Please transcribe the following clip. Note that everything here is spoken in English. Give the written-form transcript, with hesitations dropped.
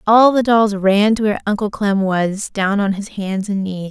All the dolls ran to where Uncle Clem was, down on his hands and knees.